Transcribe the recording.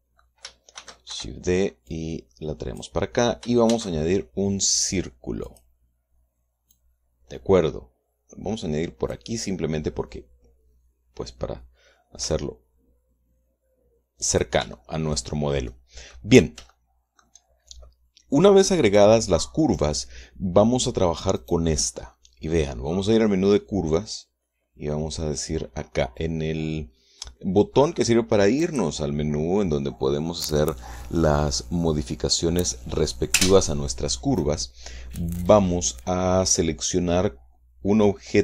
Shift D y la traemos para acá y vamos a añadir un círculo. De acuerdo. Vamos a añadir por aquí simplemente porque, pues para hacerlo cercano a nuestro modelo. Bien. Una vez agregadas las curvas, vamos a trabajar con esta. Y vean, vamos a ir al menú de curvas y vamos a decir acá en el botón que sirve para irnos al menú en donde podemos hacer las modificaciones respectivas a nuestras curvas, vamos a seleccionar un objeto